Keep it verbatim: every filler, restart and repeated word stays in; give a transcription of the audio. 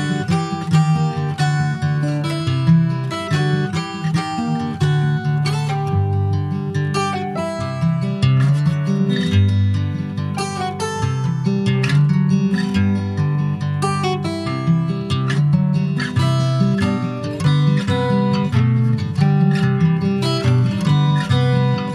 (no speech)